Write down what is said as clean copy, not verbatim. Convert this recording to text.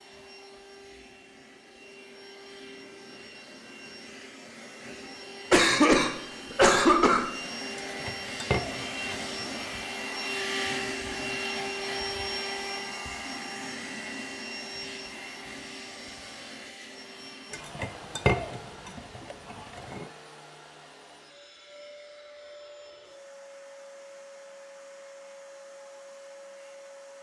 (no speech)